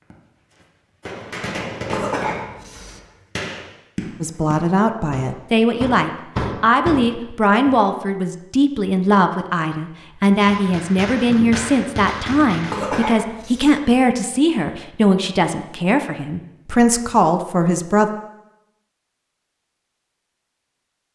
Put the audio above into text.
Was blotted out by it. Say what you like. I believe Brian Walford was deeply in love with Ida, and that he has never been here since that time, because he can't bear to see her, knowing she doesn't care for him. Prince called for his brother.